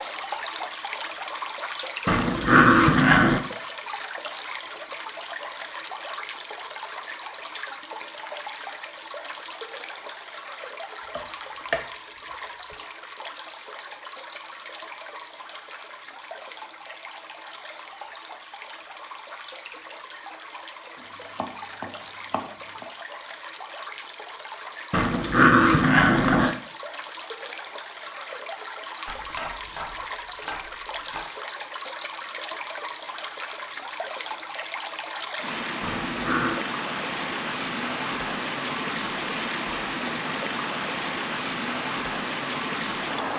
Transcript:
(no speech)